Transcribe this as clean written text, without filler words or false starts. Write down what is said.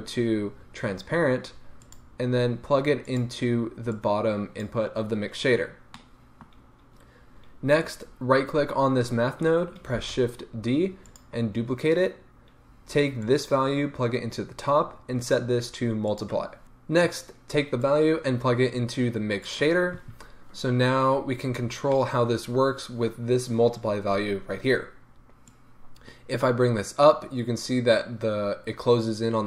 to transparent and then plug it into the bottom input of the mix shader. Next, right-click on this math node, press Shift-D, and duplicate it. Take this value, plug it into the top, and set this to multiply. Next, take the value and plug it into the mix shader. So now we can control how this works with this multiply value right here. If I bring this up, you can see that it closes in on